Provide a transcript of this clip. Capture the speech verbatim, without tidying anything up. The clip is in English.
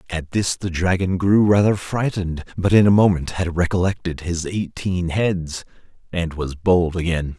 At this the dragon grew rather frightened, but in a moment had recollected his eighteen heads, and was bold again.